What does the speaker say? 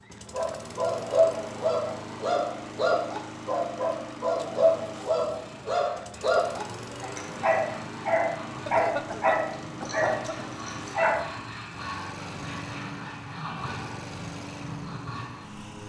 (no speech)